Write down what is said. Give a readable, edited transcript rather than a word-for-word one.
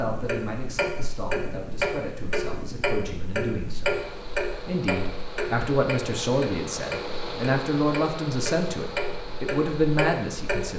felt that he might accept the stall without discredit to himself as a clergyman in doing so. Indeed, after what Mr. Sorley had said, and after Lord Lufton's assent to it, it would have been madness, he considered,